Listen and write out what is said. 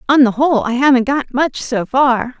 On the whole, I haven't got much so far.